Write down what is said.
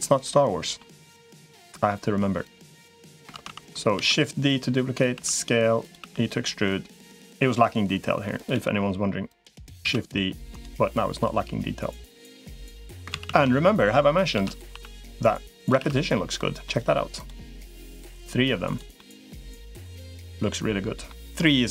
It's not Star Wars. I have to remember. So Shift D to duplicate, scale, E to extrude. It was lacking detail here, if anyone's wondering. Shift D, but now it's not lacking detail. And remember, have I mentioned that repetition looks good? Check that out. 3 of them. Looks really good. 3 is